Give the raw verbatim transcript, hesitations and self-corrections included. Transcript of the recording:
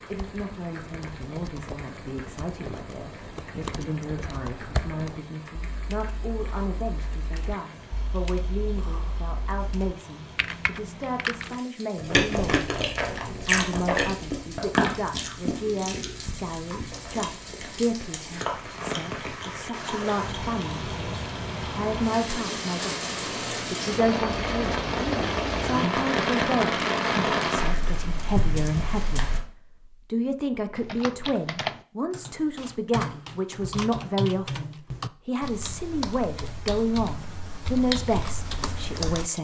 It is not our intention or desire to be exciting, my dear. It has been very hard with my dignity. Not all unavenged is their gas, for with lean thou Alf Mason to disturb the Spanish main no more. And among others we witness Dutch, Regia, Scary, Jack, dear Peter, said, with such a large family. I have now packed my best, but you don't want to take it, so I can't go back. Myself getting heavier and heavier. Do you think I could be a twin? Once Tootles began, which was not very often, he had a silly way of going on. Who knows best, she always said.